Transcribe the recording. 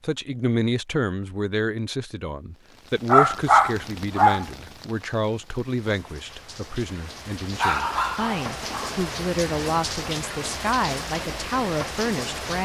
Such ignominious terms were there insisted on, that worse could scarcely be demanded, were Charles totally vanquished, a prisoner and in chains. I, who glittered aloft against the sky like a tower of burnished brass.